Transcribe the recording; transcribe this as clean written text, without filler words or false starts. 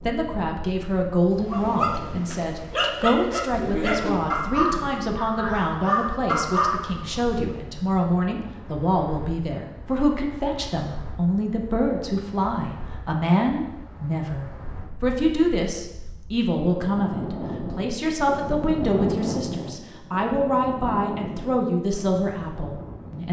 Then the crab gave her a golden rod, and said, "Go and strike with this rod 3 times upon the ground on the place which the King showed you, and tomorrow morning the wall will be there. For who can fetch them? Only the birds who fly. A man, never. For if you do this, evil will come of it. Place yourself at the window with your sisters. I will ride by and throw you the silver apple."